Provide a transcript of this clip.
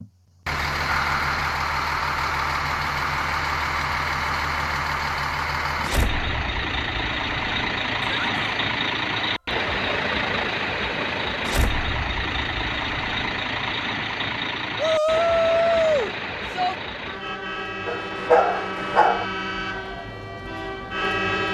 (no speech)